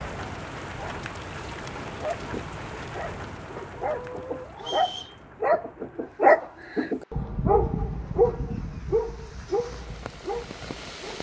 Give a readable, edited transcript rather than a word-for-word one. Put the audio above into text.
(no speech)